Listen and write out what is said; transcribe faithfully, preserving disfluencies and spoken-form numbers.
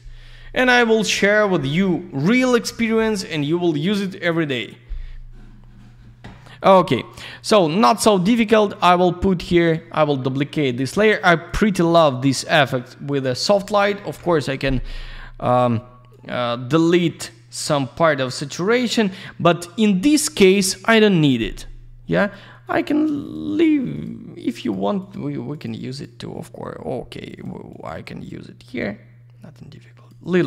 And I will share with you real experience and you will use it every day. Okay, so not so difficult. I will put here, I will duplicate this layer. I pretty love this effect with a soft light. Of course, I can um, uh, delete some part of saturation, but in this case, I don't need it. Yeah, I can leave, if you want, we, we can use it too, of course. Okay, I can use it here, nothing difficult. Little